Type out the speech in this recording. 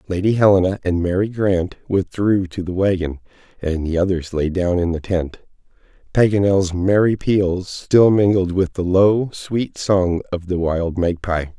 Lady Helena and Mary Grant withdrew to the wagon, and the others lay down in the tent. Paganel's merry peals still mingled with the low, sweet song of the wild magpie.